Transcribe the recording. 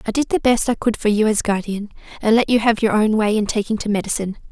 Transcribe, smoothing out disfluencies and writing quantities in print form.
I did the best I could for you as guardian, and let you have your own way in taking to medicine.